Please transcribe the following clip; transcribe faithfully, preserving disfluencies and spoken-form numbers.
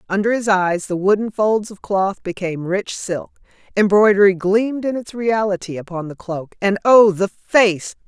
Under his eyes, the wooden folds of cloth became rich silk. Embroidery gleamed in its reality upon the cloak. And oh, the face!